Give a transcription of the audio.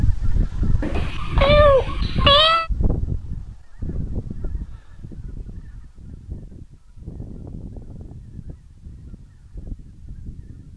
(no speech)